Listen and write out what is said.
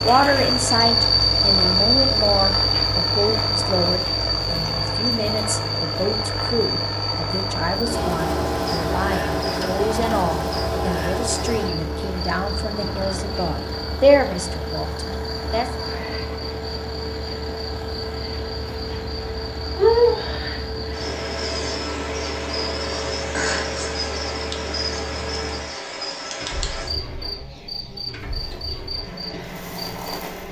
Water in sight, and in a moment more a boat was lowered. In a few minutes the boat's crew, of which I was one, were lying, clothes and all, in a little stream that came down from the hills above. There, Mr. Walton, that's...